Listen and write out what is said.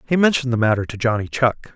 He mentioned the matter to Johnny Chuck,